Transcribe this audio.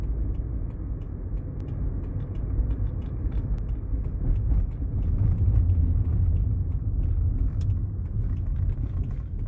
(no speech)